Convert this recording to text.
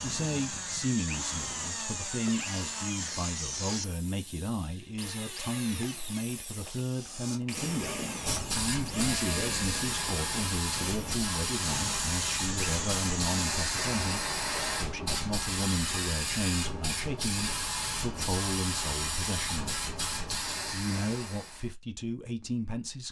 To say seemingly small, but the thing as viewed by the vulgar naked eye is a tongue hoop made for the third feminine finger, and these ears Mrs. Caudle, whose lawful wedded life, as she would ever and anon impress upon her, for she was not a woman to wear chains without shaking them, took whole and sole possession of. Do you know what 52 18 pences